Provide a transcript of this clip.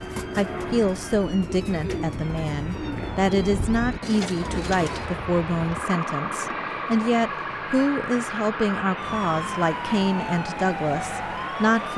I feel so indignant at the man that it is not easy to write the foregoing sentence, and yet who is helping our cause like Kane and Douglas, not